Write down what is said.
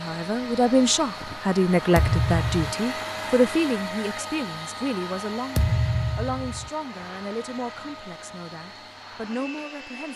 however, would have been shocked had he neglected that duty, for the feeling he experienced really was a longing stronger and a little more complex, no doubt, but no more reprehensible.